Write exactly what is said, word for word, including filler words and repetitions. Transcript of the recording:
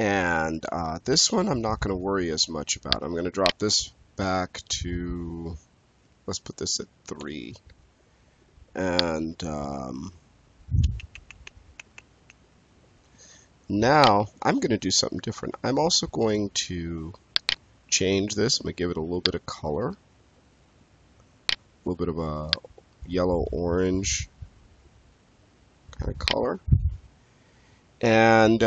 And uh, this one I'm not going to worry as much about. I'm going to drop this back to, let's put this at three. And um, now I'm going to do something different. I'm also going to change this. I'm going to give it a little bit of color. A little bit of a yellow-orange kind of color. And